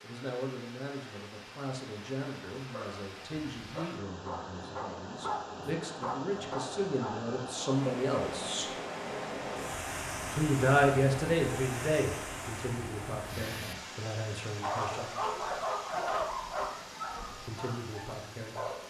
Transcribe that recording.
It is now under the management of a classical janitor who has a tinge of Hebrew blood in his veins, mixed with the rich Castilian blood of somebody else. Who died yesterday will be today, continued the apothecary, without answering the question. Continued the apothecary.